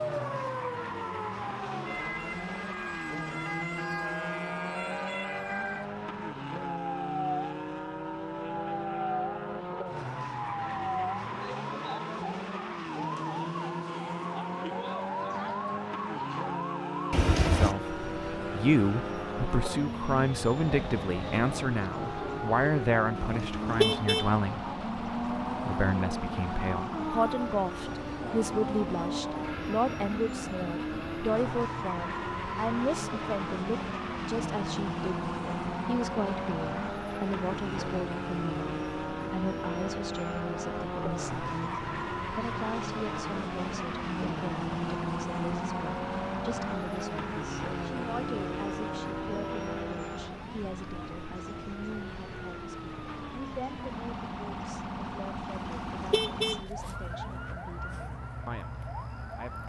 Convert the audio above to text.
You, who pursue crime so vindictively, answer now. Why are there unpunished crimes in your dwelling? The Baroness became pale. Horton coughed. Miss Woodley blushed. Lord Elmwood sneered. Dorriforth frowned, and Miss Fenton looked just as she did. He was quite pale, and the water was pouring from her mouth, and her eyes were straining as if they couldn't see. But at last he had swum across it and went carefully to Mrs. Lizzie's bed, just under the surface. She halted as if she feared him approach. He hesitated as if he knew he had called his people. He then removed the books of Lord Frederick without any serious intention of completing them. I have